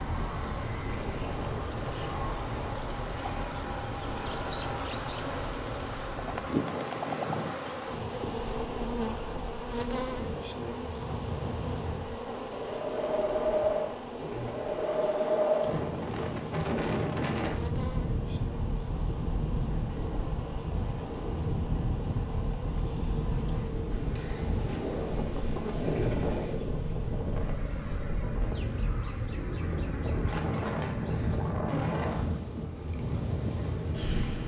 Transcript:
(no speech)